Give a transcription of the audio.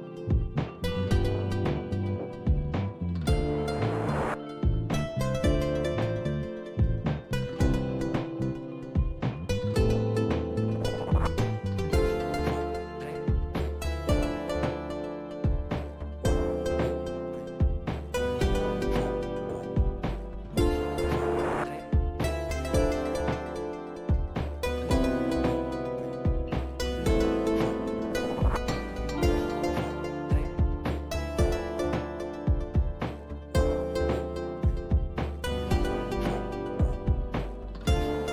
(no speech)